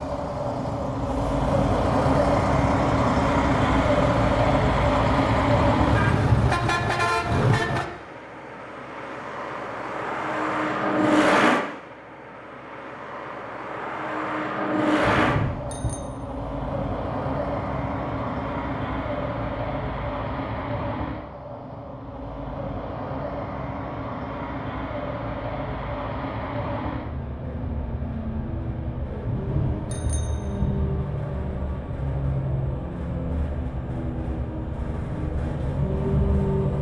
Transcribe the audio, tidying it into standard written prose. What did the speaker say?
(no speech)